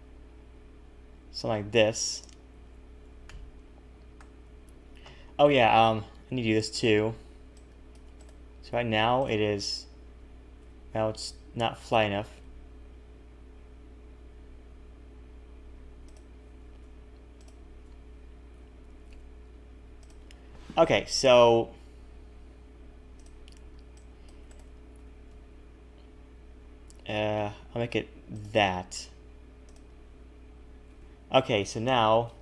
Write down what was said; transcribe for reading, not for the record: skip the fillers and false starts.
Something like this. Oh yeah, I need to do this too. So right now it is, well, it's not fly enough. Okay, so I'll make it that. Okay, so now